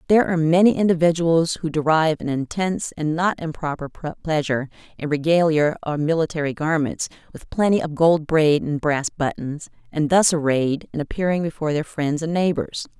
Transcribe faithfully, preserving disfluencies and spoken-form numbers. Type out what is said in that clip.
There are many individuals who derive an intense and not improper pleasure in regalia or military garments with plenty of gold braid and brass buttons, and thus arrayed and appearing before their friends and neighbors.